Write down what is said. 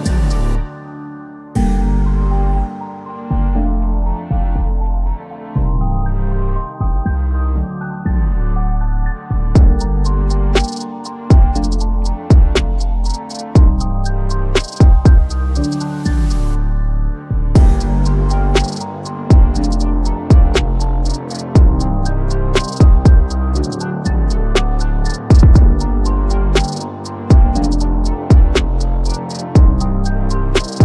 (no speech)